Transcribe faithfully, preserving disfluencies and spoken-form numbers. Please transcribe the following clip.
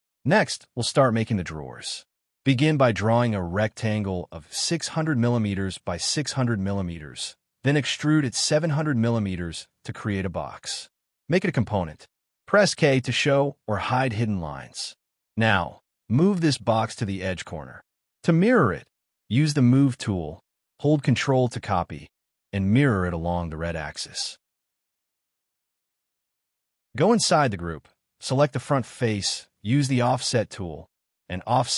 Next, we'll start making the drawers. Begin by drawing a rectangle of six hundred millimeters by six hundred millimeters, then extrude at seven hundred millimeters to create a box. Make it a component. Press K to show or hide hidden lines. Now, move this box to the edge corner. To mirror it, use the Move tool, hold Control to copy, and mirror it along the red axis. Go inside the group, select the front face, use the Offset tool, and offset